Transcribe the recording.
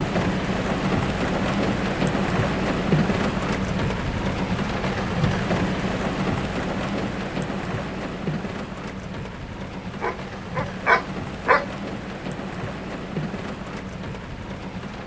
(no speech)